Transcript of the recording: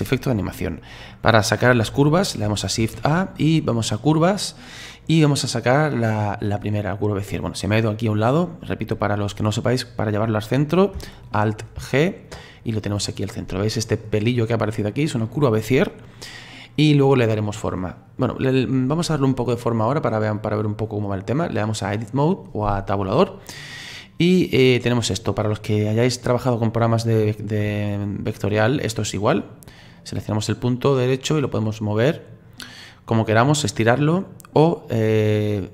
efecto de animación. Para sacar las curvas le damos a Shift A y vamos a curvas y vamos a sacar la primera curva. Es decir, bueno, se me ha ido aquí a un lado, repito para los que no sepáis, para llevarlo al centro, Alt G y lo tenemos aquí al centro. ¿Veis? Este pelillo que ha aparecido aquí es una curva Bezier y luego le daremos forma. Bueno, vamos a darle un poco de forma ahora para ver un poco cómo va el tema. Le damos a Edit Mode o a tabulador. Y tenemos esto, para los que hayáis trabajado con programas de vectorial, esto es igual. Seleccionamos el punto derecho y lo podemos mover como queramos, estirarlo o